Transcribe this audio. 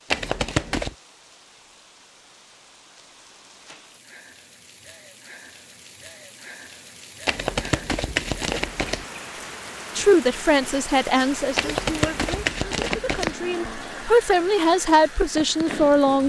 True that Frances had ancestors who were great to the country, and her family has had positions for a long